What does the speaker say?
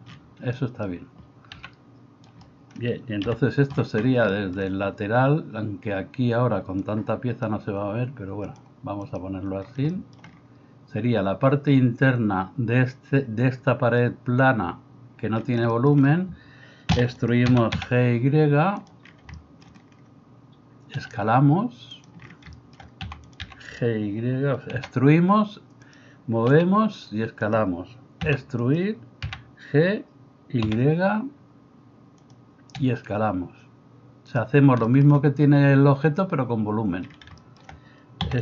Eso está bien. Bien, y entonces esto sería desde el lateral, aunque aquí ahora con tanta pieza no se va a ver, pero bueno, vamos a ponerlo así. Sería la parte interna de esta pared plana que no tiene volumen. Extruimos GY, escalamos, GY, extruimos, movemos y escalamos. Extruir, GY y escalamos. O sea, hacemos lo mismo que tiene el objeto pero con volumen.